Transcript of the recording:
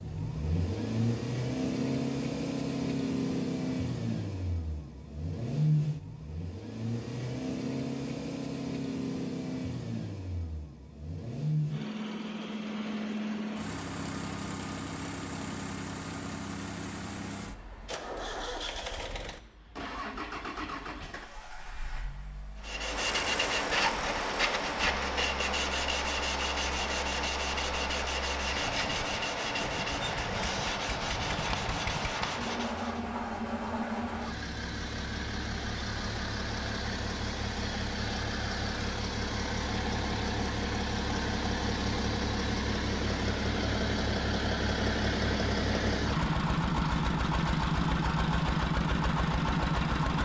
(no speech)